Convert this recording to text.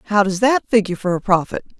How does that figure for a profit?